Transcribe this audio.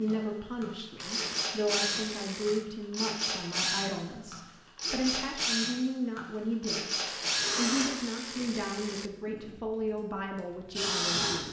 He never punished me, though I think I grieved him much by my idleness. But in passion he knew not when he did it, and he was not seen down with the great folio Bible which he always used.